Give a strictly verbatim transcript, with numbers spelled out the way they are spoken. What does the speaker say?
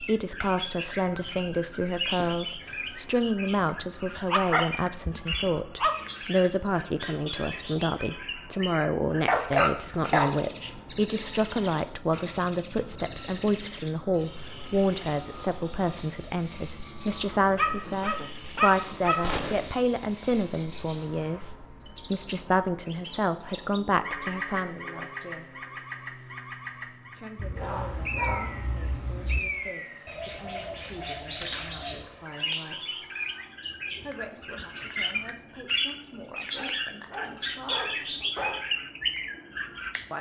Edith passed her slender fingers through her curls, stringing them out as was her way when absent in thought. "There is a party coming to us from Derby. Tomorrow or next day, it is not known which." Edith struck a light while the sound of footsteps and voices in the hall warned her that several persons had entered. Mistress Alice was there, quiet as ever, yet paler and thinner than in former years. Mistress Babington herself had gone back to her family last year. Trembling all over, Jane hastened to do as she was bid, but only succeeded in putting out the expiring light. "Her Grace will have to turn her coach once more, I think, when that comes to pass."